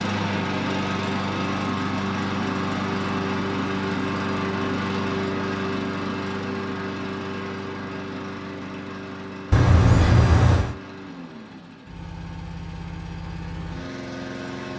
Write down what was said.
(no speech)